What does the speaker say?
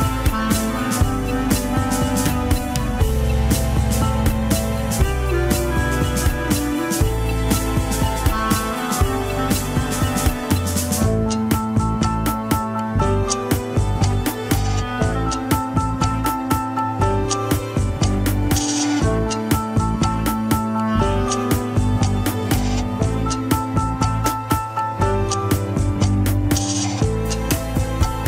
(no speech)